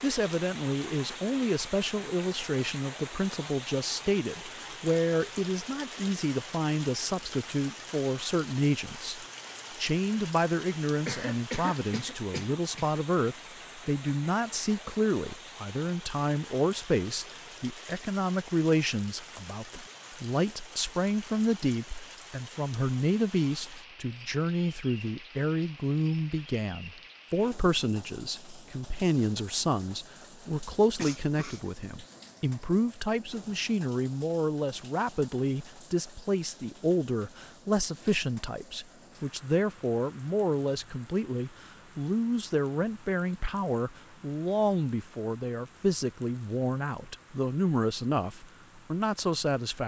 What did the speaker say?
This evidently is only a special illustration of the principle just stated, where it is not easy to find a substitute for certain agents. Chained by their ignorance and improvidence to a little spot of earth, they do not see clearly, either in time or space, the economic relations about them. Light sprang from the deep, and from her native east to journey through the airy gloom began. 4 personages, companions or sons, were closely connected with him. Improved types of machinery more or less rapidly displaced the older, less efficient types, which therefore more or less completely lose their rent-bearing power long before they are physically worn out, though numerous enough, or not so satisfactory.